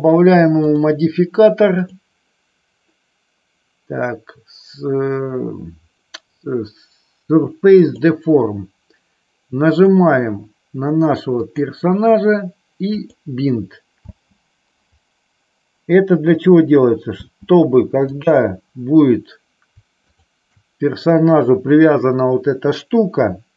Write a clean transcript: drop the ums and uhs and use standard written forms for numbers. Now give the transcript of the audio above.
Добавляем ему модификатор. Так, Surface Deform. Нажимаем на нашего персонажа и Bind. Это для чего делается? Чтобы когда будет персонажу привязана вот эта штука,